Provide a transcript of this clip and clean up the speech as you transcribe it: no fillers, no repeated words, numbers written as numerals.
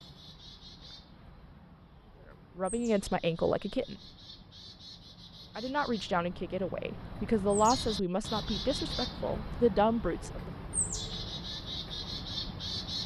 rubbing against my ankle like a kitten. I did not reach down and kick it away, because the law says we must not be disrespectful to the dumb brutes of the